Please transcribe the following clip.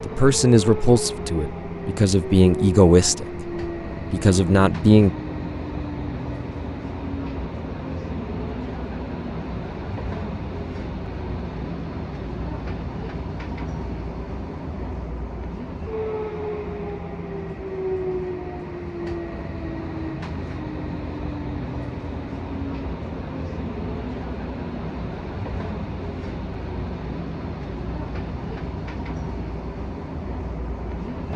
The person is repulsive to it because of being egoistic, because of not being